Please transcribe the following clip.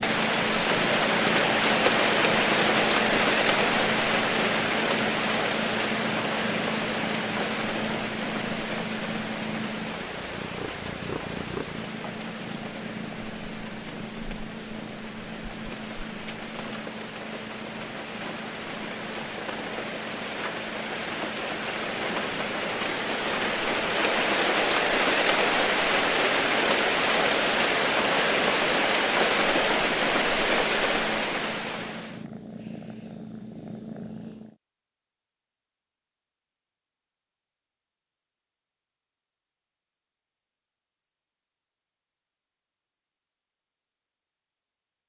(no speech)